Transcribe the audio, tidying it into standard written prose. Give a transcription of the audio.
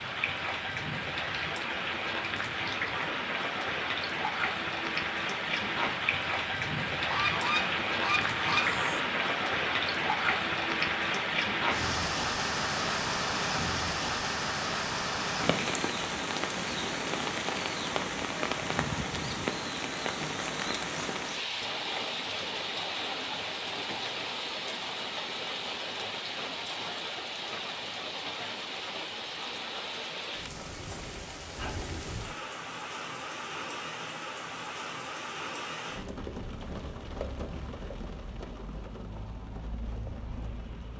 (no speech)